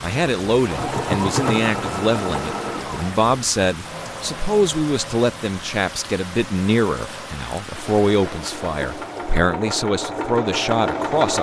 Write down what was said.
I had it loaded and was in the act of leveling it, and Bob said, suppose we was to let them chaps get a bit nearer, before we opens fire, apparently so as to throw the shot across